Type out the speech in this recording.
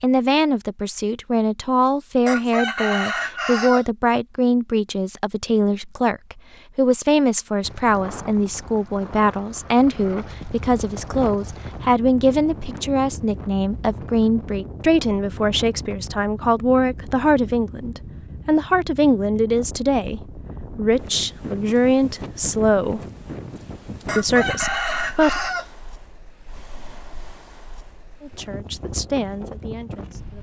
In the van of the pursuit ran a tall, fair-haired boy who wore the bright green breeches of a tailor's clerk, who was famous for his prowess in these schoolboy battles, and who, because of his clothes, had been given the picturesque nickname of Green Breeks. Drayton before Shakespeare's time called Warwick the heart of England, and the heart of England it is today. Rich, luxuriant, slow. The surface, but church that stands at the entrance to the